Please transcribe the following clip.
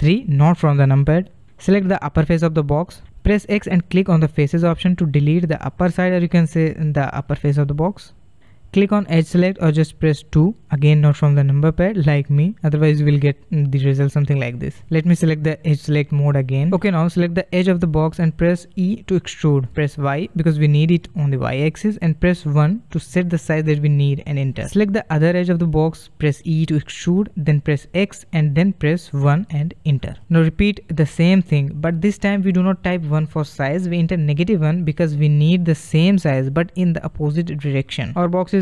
3. Not from the numpad. Select the upper face of the box. Press X and click on the faces option to delete the upper side, or you can say the upper face of the box. Click on edge select or just press 2. Again, not from the number pad like me, otherwise you will get the result something like this. Let me select the edge select mode again. Okay, now select the edge of the box and press E to extrude. Press Y because we need it on the Y axis, and press 1 to set the size that we need and enter. Select the other edge of the box, press E to extrude, then press X and then press 1 and enter. Now repeat the same thing, but this time we do not type 1 for size, we enter -1 because we need the same size but in the opposite direction. Our box is